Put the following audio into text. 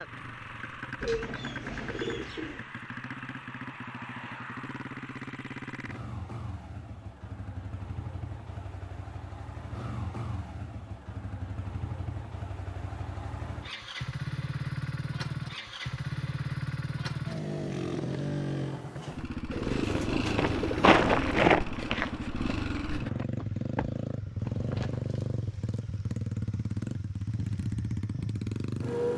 (no speech)